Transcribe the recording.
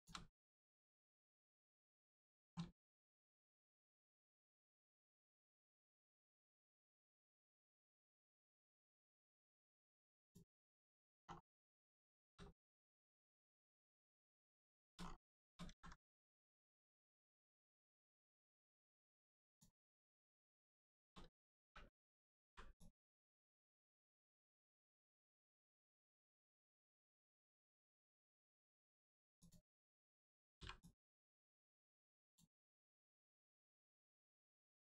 (no speech)